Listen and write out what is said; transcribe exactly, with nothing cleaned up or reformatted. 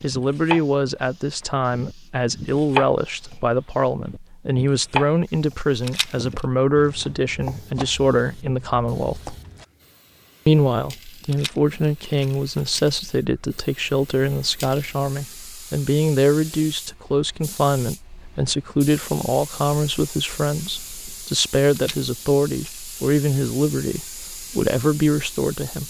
His liberty was at this time as ill-relished by the Parliament, and he was thrown into prison as a promoter of sedition and disorder in the Commonwealth. Meanwhile, the unfortunate king was necessitated to take shelter in the Scottish army, and being there reduced to close confinement and secluded from all commerce with his friends, despaired that his authority, or even his liberty, would ever be restored to him.